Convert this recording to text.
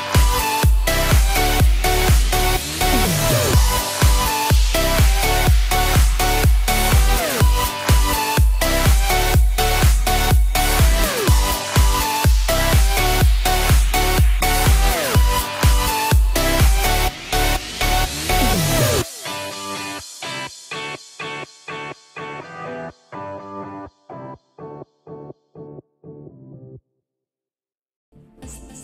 (no speech)